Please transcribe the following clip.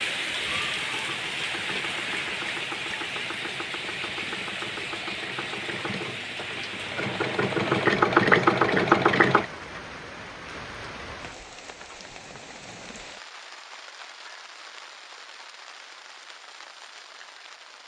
(no speech)